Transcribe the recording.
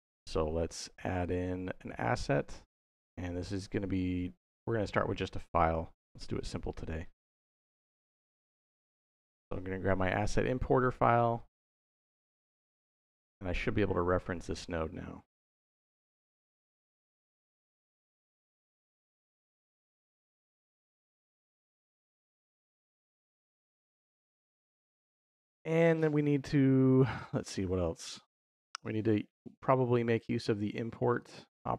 So let's add in an asset, and this is going to be, we're going to start with just a file. Let's do it simple today. So I'm going to grab my asset importer file, and I should be able to reference this node now. And then we need to, let's see what else. We need to probably make use of the import operator.